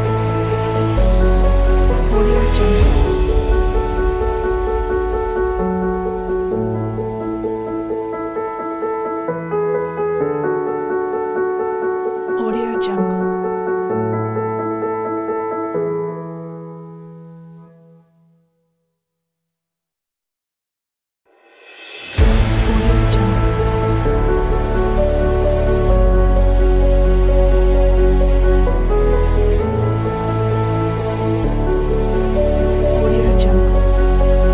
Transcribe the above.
(no speech)